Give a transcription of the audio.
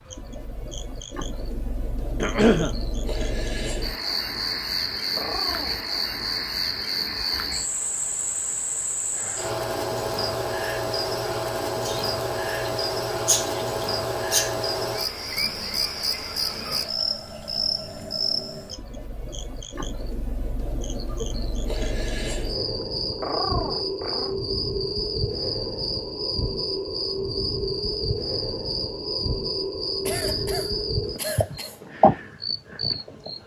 (no speech)